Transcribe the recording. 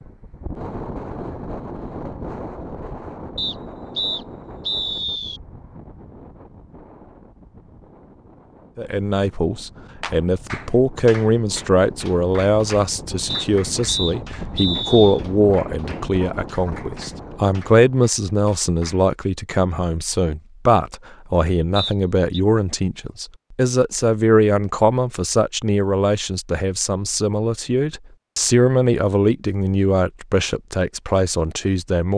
And Naples, and if the poor king remonstrates or allows us to secure Sicily, he will call it war and declare a conquest. I'm glad Mrs. Nelson is likely to come home soon, but I hear nothing about your intentions. Is it so very uncommon for such near relations to have some similitude? The ceremony of electing the new archbishop takes place on Tuesday morning.